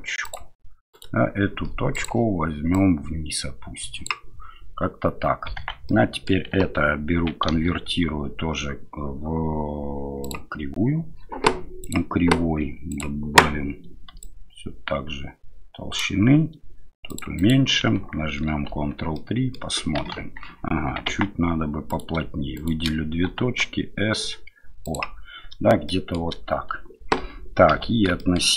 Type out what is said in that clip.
точку. Эту точку возьмем вниз, опустим. Как-то так. А теперь это беру, конвертирую тоже в кривую. Кривой добавим все так же толщины. Тут уменьшим. Нажмем Ctrl-3. Посмотрим. Ага, чуть надо бы поплотнее. Выделю две точки. S. О. Да, где-то вот так. Так, и относительно.